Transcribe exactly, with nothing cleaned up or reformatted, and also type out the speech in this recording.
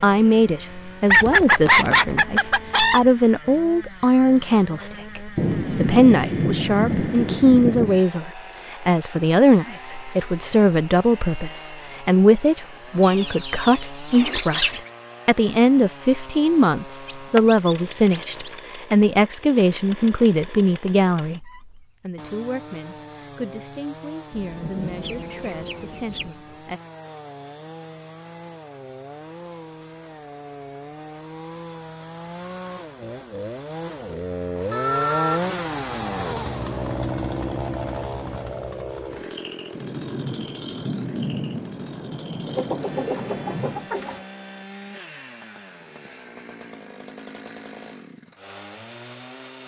I made it, as well as this larger knife, out of an old iron candlestick. The penknife was sharp and keen as a razor. As for the other knife, it would serve a double purpose, and with it, one could cut and thrust. At the end of fifteen months, the level was finished, and the excavation completed beneath the gallery, and the two workmen could distinctly hear the measured tread of the sentinel at